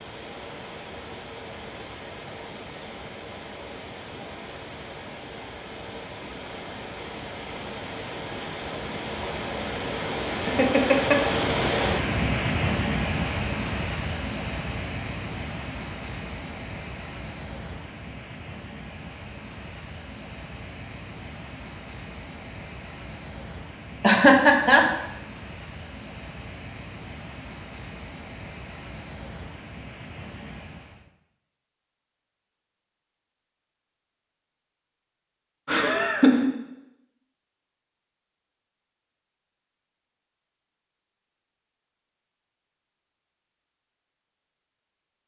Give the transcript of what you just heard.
(no speech)